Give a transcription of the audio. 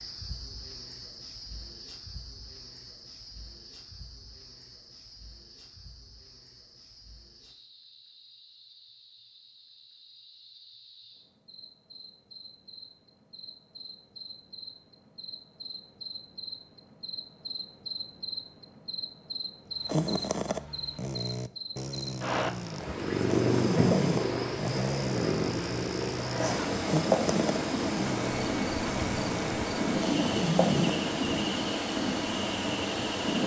(no speech)